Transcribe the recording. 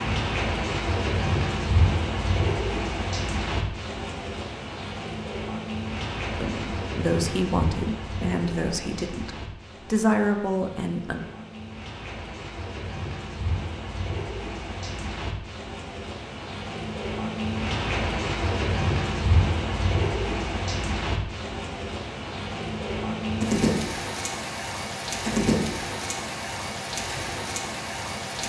Those he wanted and those he didn't. Desirable and